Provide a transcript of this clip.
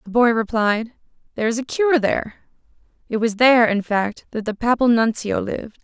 The boy replied, "There is a cure there." It was there, in fact, that the papal nuncio lived.